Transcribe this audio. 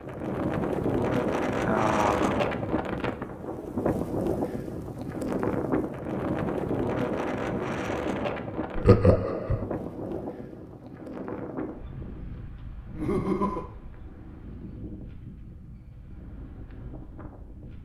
(no speech)